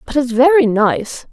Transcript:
But it's very nice.